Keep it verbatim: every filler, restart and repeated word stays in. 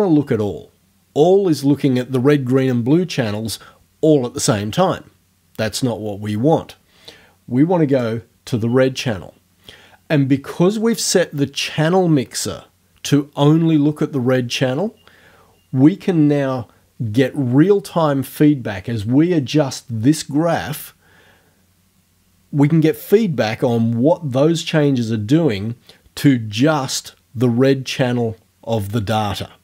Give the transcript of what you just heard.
look at all. All is looking at the red, green and blue channels all at the same time. That's not what we want. We want to go to the red channel. And because we've set the channel mixer to only look at the red channel, we can now get real-time feedback as we adjust this graph. We can get feedback on what those changes are doing to just the red channel of the data.